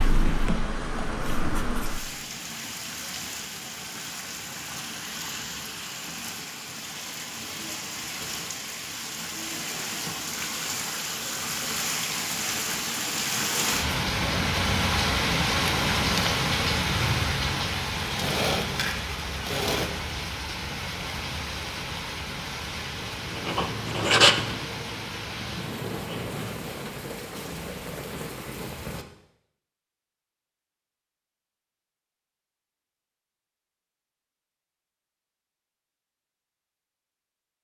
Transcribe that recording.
(no speech)